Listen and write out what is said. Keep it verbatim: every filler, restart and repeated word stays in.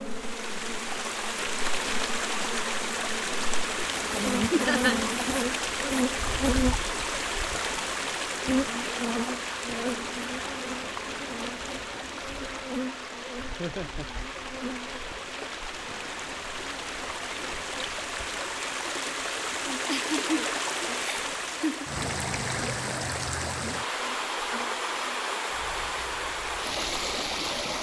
(no speech)